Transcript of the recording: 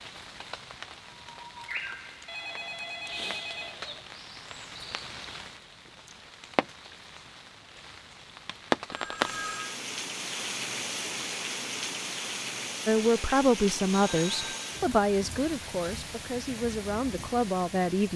There were probably some others. Levi is good, of course, because he was around the club all that evening.